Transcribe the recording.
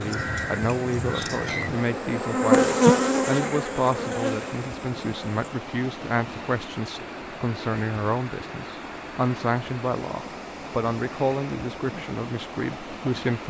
had no legal authority to make these inquiries, and it was possible that Mrs. Bensusan might refuse to answer questions concerning her own business, unsanctioned by law; but on recalling the description of Miss Greeb, Lucien